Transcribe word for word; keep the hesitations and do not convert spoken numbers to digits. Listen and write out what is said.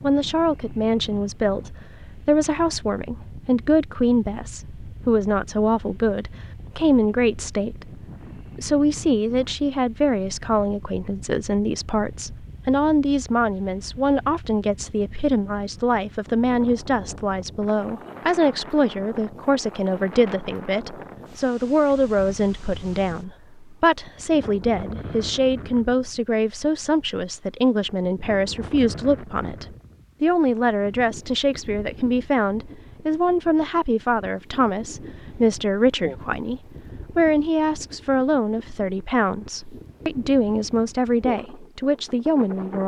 When the Charlcote mansion was built, there was a housewarming, and good Queen Bess, who was not so awful good, came in great state. So we see that she had various calling acquaintances in these parts, and on these monuments one often gets the epitomized life of the man whose dust lies below. As an exploiter, the Corsican overdid the thing a bit, so the world arose and put him down. But, safely dead, his shade can boast a grave so sumptuous that Englishmen in Paris refuse to look upon it. The only letter addressed to Shakespeare that can be found is one from the happy father of Thomas, Mister Richard Quiney, wherein he asks for a loan of thirty pounds. Great doing is most every day, to which the yeomanry were